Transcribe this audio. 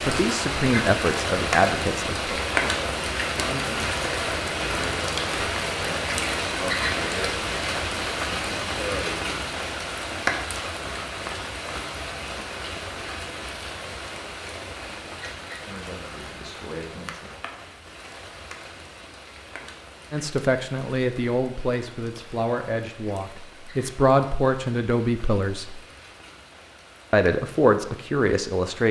But these supreme efforts of the advocates of glanced affectionately at the old place with its flower-edged walk, its broad porch and adobe pillars. It affords a curious illustration.